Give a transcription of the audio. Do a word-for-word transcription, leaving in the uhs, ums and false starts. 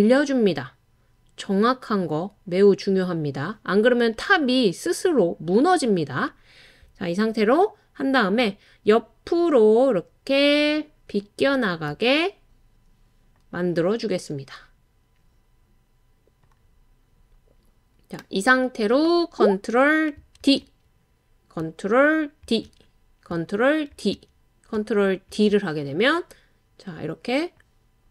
알려줍니다. 정확한 거 매우 중요합니다. 안 그러면 탑이 스스로 무너집니다. 자, 이 상태로 한 다음에 옆으로 이렇게 비껴나가게 만들어 주겠습니다. 자, 이 상태로 컨트롤 D, 컨트롤 D, 컨트롤 D, 컨트롤 D를 하게 되면 자, 이렇게